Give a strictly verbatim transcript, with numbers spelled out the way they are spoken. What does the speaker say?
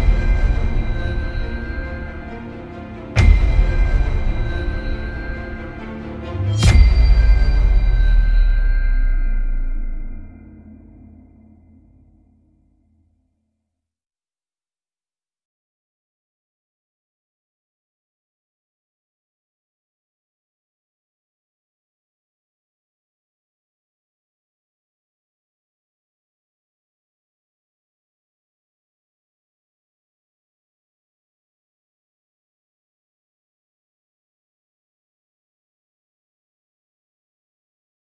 (no speech)